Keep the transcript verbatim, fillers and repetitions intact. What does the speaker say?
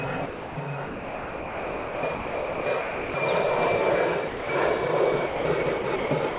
(no speech)